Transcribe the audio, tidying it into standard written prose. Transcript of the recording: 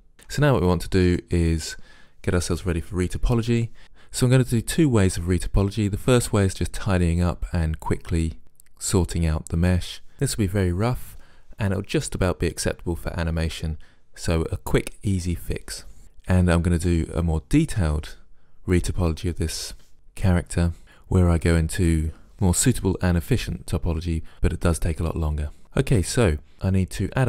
So now what we want to do is get ourselves ready for retopology. So I'm going to do two ways of retopology. The first way is just tidying up and quickly sorting out the mesh. This will be very rough and it'll just about be acceptable for animation. So a quick, easy fix. And I'm going to do a more detailed retopology of this character where I go into more suitable and efficient topology, but it does take a lot longer. Okay, so I need to add